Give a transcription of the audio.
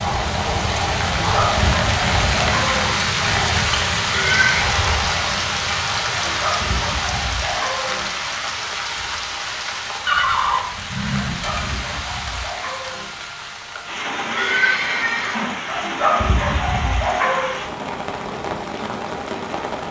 (no speech)